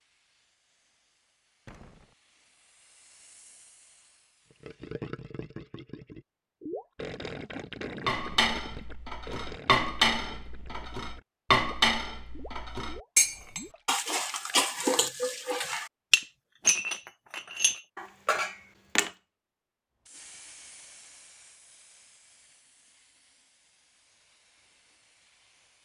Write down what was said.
(no speech)